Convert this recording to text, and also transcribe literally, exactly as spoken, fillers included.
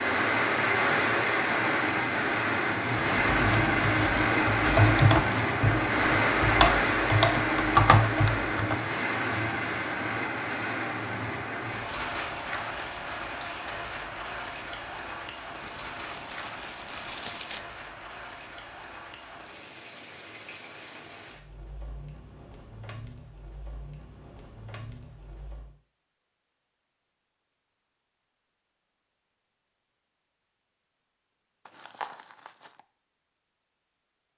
(no speech)